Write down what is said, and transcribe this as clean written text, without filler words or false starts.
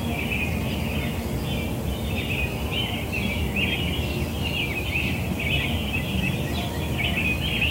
(no speech)